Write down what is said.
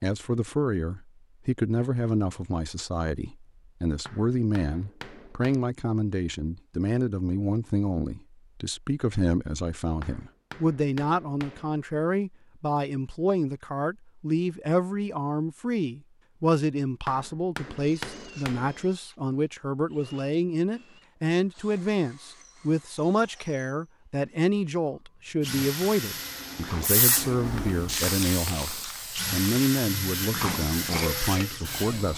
As for the furrier, he could never have enough of my society, and this worthy man, praying my commendation, demanded of me one thing only, to speak of him as I found him. Would they not, on the contrary, by employing the cart, leave every arm free? Was it impossible to place the mattress on which Herbert was laying in it, and to advance with so much care that any jolt should be avoided? Because they had served beer at an alehouse, and many men who had looked at them over a pint of quart vessel